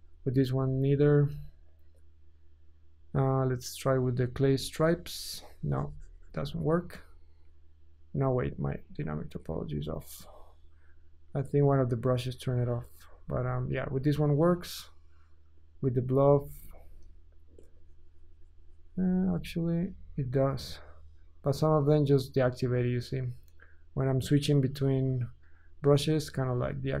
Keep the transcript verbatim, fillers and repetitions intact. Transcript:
With this one neither. Uh, let's try with the clay stripes. No, doesn't work. No, wait, my dynamic topology is off. I think one of the brushes turned it off. But um, yeah, with this one works. With the bluff, uh, actually it does. But some of them just deactivate, you see. When I'm switching between brushes, kind of like deactivate.